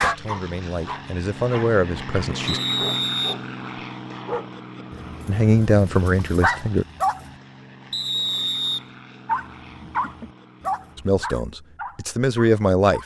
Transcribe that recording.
tone remained light, and as if unaware of his presence, she's hanging down from her interlaced finger. Millstones. It's the misery of my life.